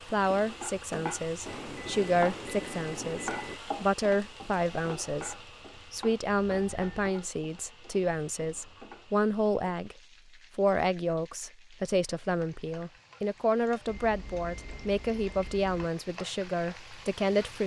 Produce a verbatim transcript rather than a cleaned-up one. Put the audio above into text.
Flour, six ounces. Sugar, six ounces. Butter, five ounces. Sweet almonds and pine seeds, two ounces. One whole egg. Four egg yolks. A taste of lemon peel. In a corner of the breadboard, make a heap of the almonds with the sugar, the candied fruit,